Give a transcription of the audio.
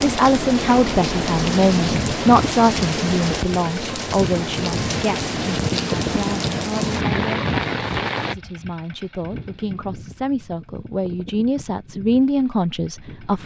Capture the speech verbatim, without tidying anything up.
Miss Allison held Betty's hand a moment, not certain to whom it belonged, although she might have guessed that Miss Fink had brown and hardly any yellow. "Was it his mine?" she thought, looking across the semicircle where Eugenia sat serenely unconscious of